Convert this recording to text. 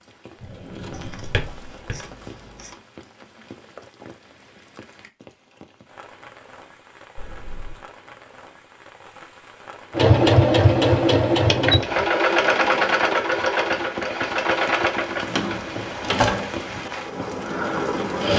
(no speech)